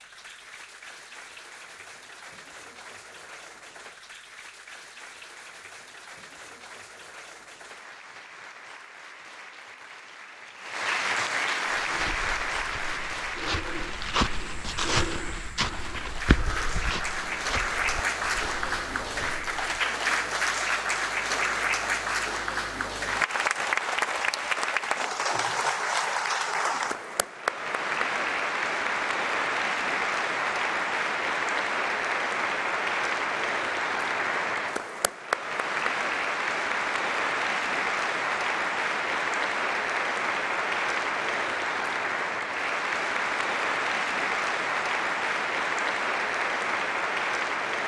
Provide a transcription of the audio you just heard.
(no speech)